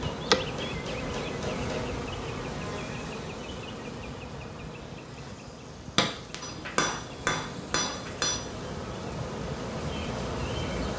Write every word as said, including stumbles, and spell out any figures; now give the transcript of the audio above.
(no speech)